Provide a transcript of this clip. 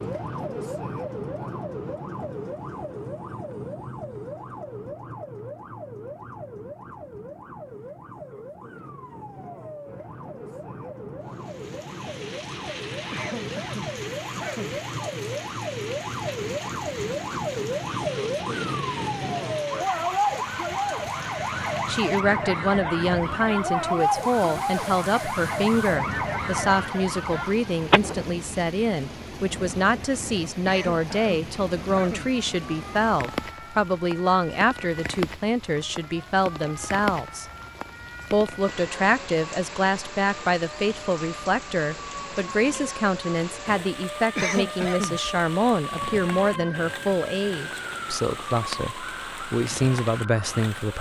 She erected one of the young pines into its hole and held up her finger. The soft musical breathing instantly set in, which was not to cease night or day till the grown tree should be felled, probably long after the two planters should be felled themselves. Both looked attractive as glassed back by the faithful reflector, but Grace's countenance had the effect of making Mrs. Charmon appear more than her full age. So classic. Which seems about the best thing for the